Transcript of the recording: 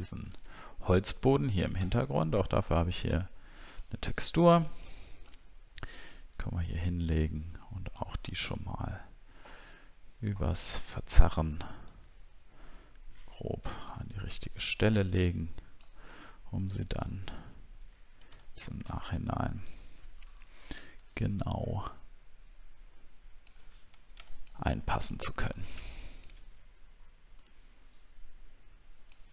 diesen Holzboden hier im Hintergrund. Auch dafür habe ich hier eine Textur. Können wir hier hinlegen und auch die schon mal übers Verzerren grob an die richtige Stelle legen, um sie dann im Nachhinein genau einpassen zu können.